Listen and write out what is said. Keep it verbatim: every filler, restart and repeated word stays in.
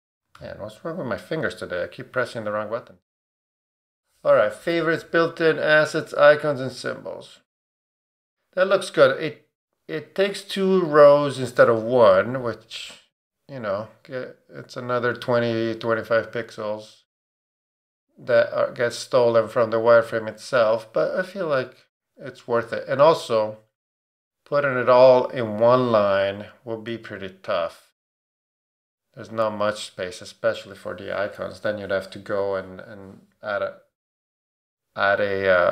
Man, what's wrong with my fingers today? I keep pressing the wrong button. Alright, favorites, built-in assets, icons, and symbols. That looks good. It it takes two rows instead of one, which, you know, it's another twenty, twenty-five pixels that are, get stolen from the wireframe itself, but I feel like it's worth it. And also, putting it all in one line will be pretty tough. There's not much space, especially for the icons. Then you'd have to go and, and add a, add a uh,